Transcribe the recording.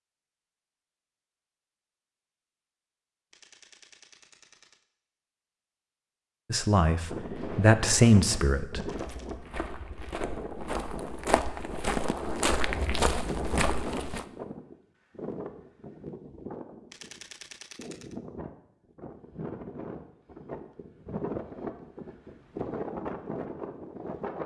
This life, that same spirit.